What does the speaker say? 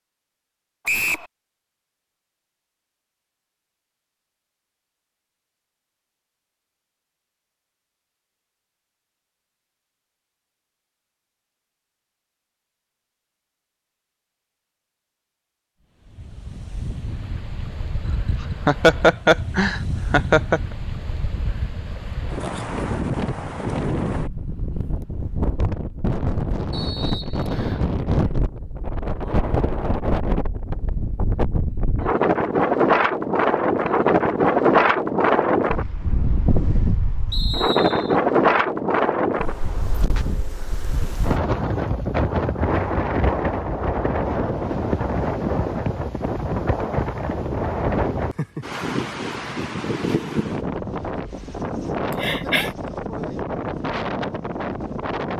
(no speech)